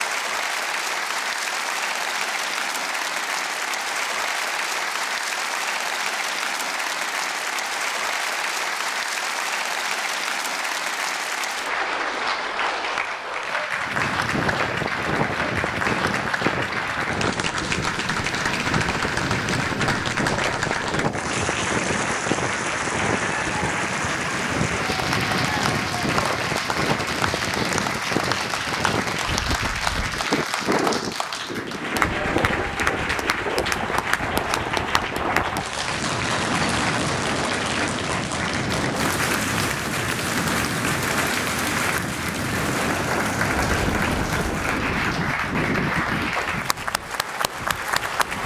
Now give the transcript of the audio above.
(no speech)